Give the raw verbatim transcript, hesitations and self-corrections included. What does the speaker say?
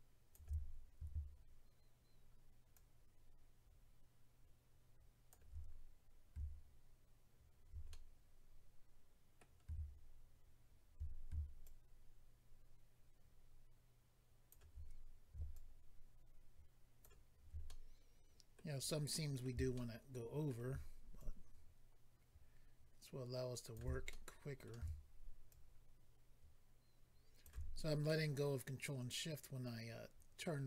You know, some seams we do want to go over, but this will allow us to work quicker. So I'm letting go of Control and Shift when I uh, turn